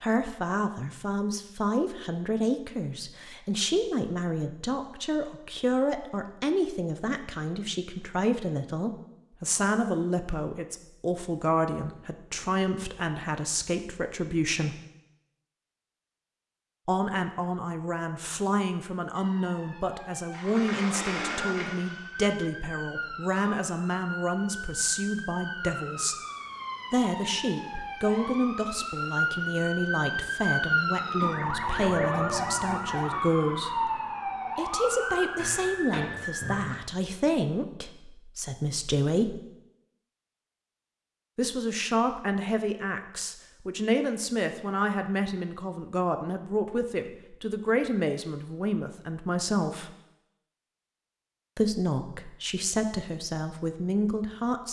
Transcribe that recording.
Her father farms 500 acres and she might marry a doctor or curate or anything of that kind if she contrived a little. Hassan of Aleppo, its awful guardian, had triumphed and had escaped retribution. On and on I ran, flying from an unknown, but as a warning instinct told me, deadly peril, ran as a man runs pursued by devils. There the sheep, golden and gospel-like in the early light, fed on wet lawns, pale and insubstantial as gauze. "It is about the same length as that, I think," said Miss Dewey. This was a sharp and heavy axe, which Nayland Smith, when I had met him in Covent Garden, had brought with him, to the great amazement of Weymouth and myself. "There's knock," she said to herself with mingled heart